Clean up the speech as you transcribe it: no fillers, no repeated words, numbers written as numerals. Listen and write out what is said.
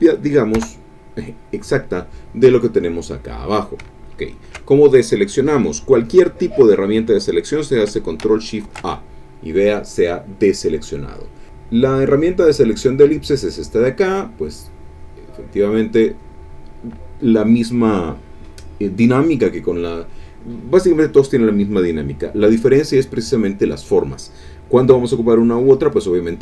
digamos, exacta de lo que tenemos acá abajo. Okay. ¿Cómo deseleccionamos? Cualquier tipo de herramienta de selección se hace Control-Shift-A y vea, se ha deseleccionado. La herramienta de selección de elipses es esta de acá, pues efectivamente la misma dinámica que con la... Básicamente todos tienen la misma dinámica. La diferencia es precisamente las formas. ¿Cuándo vamos a ocupar una u otra? Pues obviamente